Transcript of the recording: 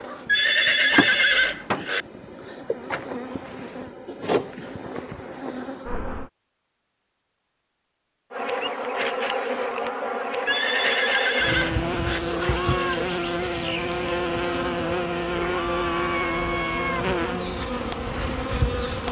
(no speech)